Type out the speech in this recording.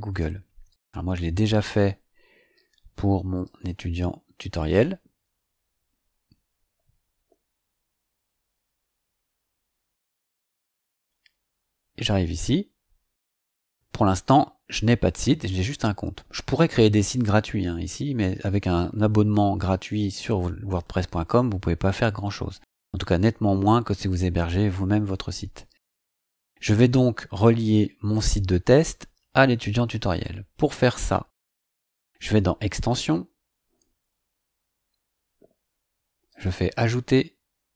Google. Alors moi je l'ai déjà fait pour mon étudiant tutoriel. Et j'arrive ici. Pour l'instant, je n'ai pas de site, j'ai juste un compte. Je pourrais créer des sites gratuits ici, mais avec un abonnement gratuit sur wordpress.com, vous ne pouvez pas faire grand chose. En tout cas, nettement moins que si vous hébergez vous-même votre site. Je vais donc relier mon site de test à l'étudiant tutoriel. Pour faire ça, je vais dans Extensions, je fais Ajouter